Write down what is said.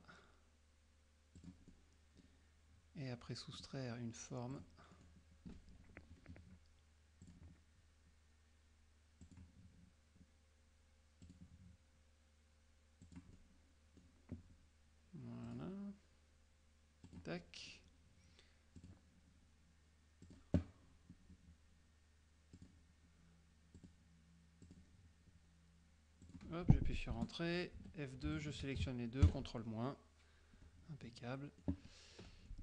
Et après soustraire une forme. Voilà. Tac. Hop, j'appuie sur Entrée, F2, je sélectionne les deux, CTRL-. Impeccable.